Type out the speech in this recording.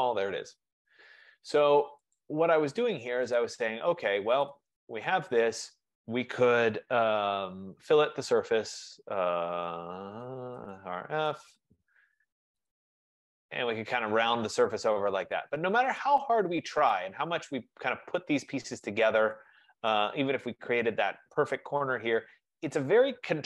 Oh, there it is. So what I was doing here is I was saying, okay, well, we have this. We could fillet the surface, RF, and we can kind of round the surface over like that. But no matter how hard we try and how much we kind of put these pieces together, even if we created that perfect corner here, it's a very